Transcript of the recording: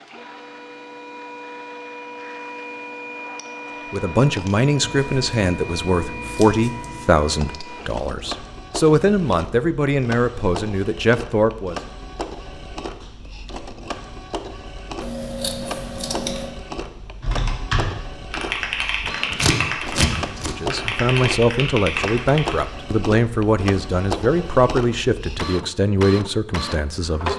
with a bunch of mining scrip in his hand that was worth $40,000. So within a month, everybody in Mariposa knew that Jeff Thorpe was found myself intellectually bankrupt. The blame for what he has done is very properly shifted to the extenuating circumstances of his